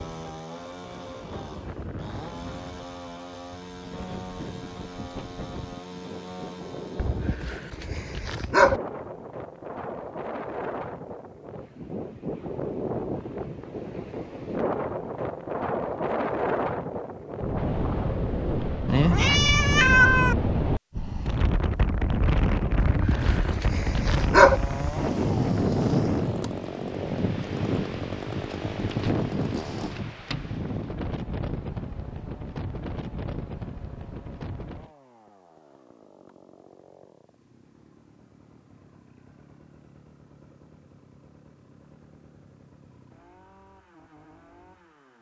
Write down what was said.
(no speech)